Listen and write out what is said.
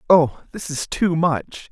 Oh, this is too much.